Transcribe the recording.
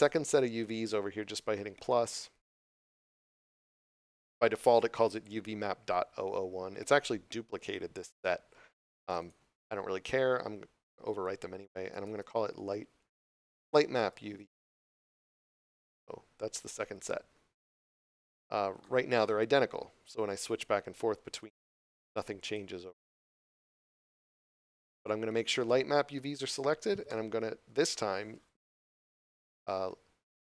second set of UVs over here just by hitting plus. By default, it calls it UVMap.001. It's actually duplicated this set. I don't really care. I'm going to overwrite them anyway, and I'm going to call it light map UV. So that's the second set. Right now they're identical, so when I switch back and forth between, nothing changes. But I'm going to make sure light map UVs are selected, and I'm going to this time